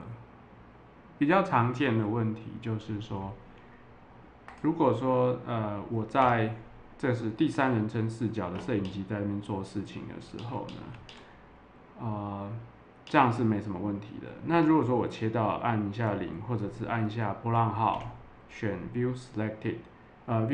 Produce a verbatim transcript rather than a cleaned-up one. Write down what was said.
比较常见的问题就是说，如果说呃我在这是第三人称视角的摄影机在那边做事情的时候呢，呃这样是没什么问题的。那如果说我切到按一下零，或者是按一下波浪号，选 View Selected， 呃